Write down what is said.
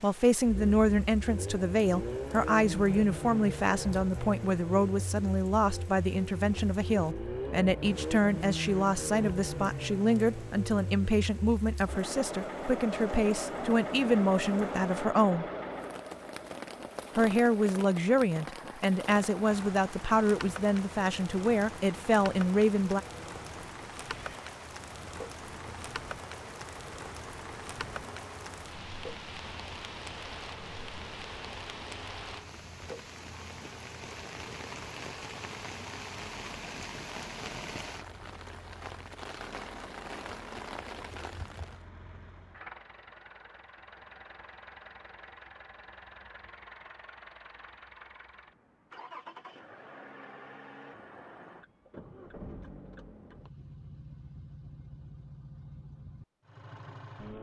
While facing the northern entrance to the Vale, her eyes were uniformly fastened on the point where the road was suddenly lost by the intervention of a hill, and at each turn as she lost sight of the spot she lingered until an impatient movement of her sister quickened her pace to an even motion with that of her own. Her hair was luxuriant, and as it was without the powder it was then the fashion to wear, it fell in raven black.